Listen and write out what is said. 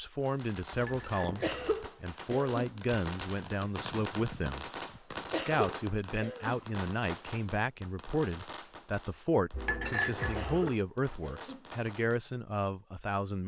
formed into several columns, and 4 light guns went down the slope with them. Scouts who had been out in the night came back and reported that the fort, consisting wholly of earthworks, had a garrison of 1,000 men.